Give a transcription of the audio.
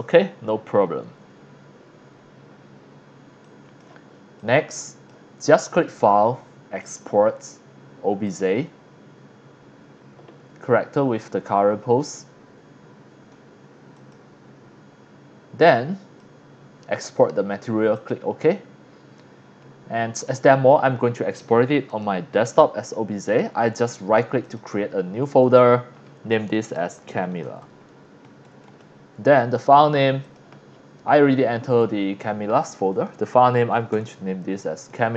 Okay, no problem. Next, just click File, Export, OBJ, character with the current pose. Then, export the material, click OK. And as demo, I'm going to export it on my desktop as OBJ. I just right-click to create a new folder, name this as Camilla. Then the file name, I already entered the Camilla's folder. The file name, I'm going to name this as Camilla.